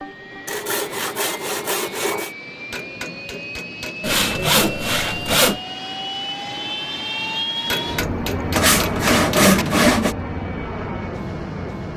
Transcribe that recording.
(no speech)